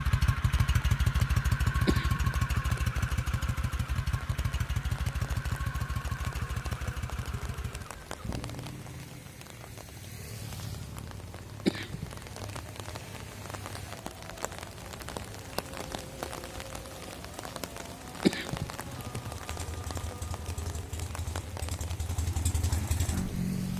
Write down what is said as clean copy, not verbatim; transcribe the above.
(no speech)